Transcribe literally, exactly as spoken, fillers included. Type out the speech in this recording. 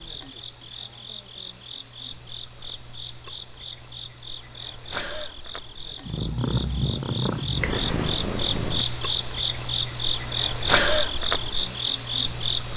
(no speech)